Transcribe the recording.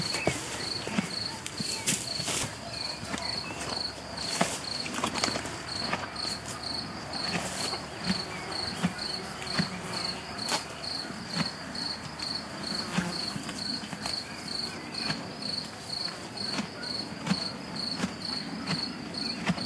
(no speech)